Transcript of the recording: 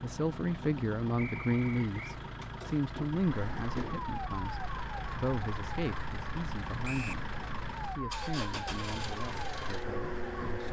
The silvery figure among the green leaves seems to linger as if hypnotized, though his escape is easy behind him. He is singing the man below, I think, with a